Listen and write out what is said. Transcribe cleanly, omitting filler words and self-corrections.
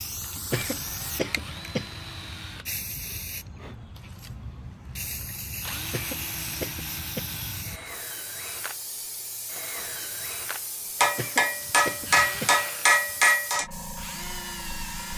(no speech)